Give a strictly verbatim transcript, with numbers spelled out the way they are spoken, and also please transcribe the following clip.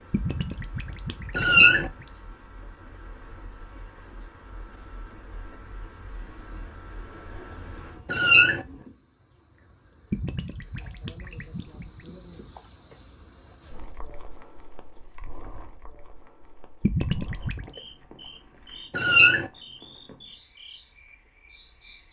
(no speech)